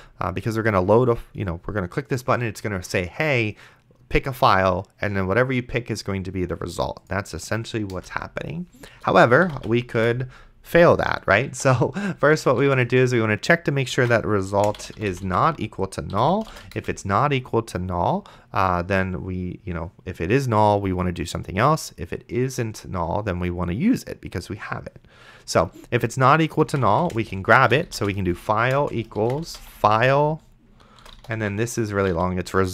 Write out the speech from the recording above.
because they're going to load a, we're going to click this button. It's going to say, hey, pick a file, and then whatever you pick is going to be the result. That's essentially what's happening. However, we could fail that, right? So first what we want to do is we want to check to make sure that result is not equal to null. If it's not equal to null, then we, if it is null, we want to do something else. If it isn't null, then we want to use it because we have it. So if it's not equal to null, we can grab it. So we can do file equals file, and then this is really long. It's result.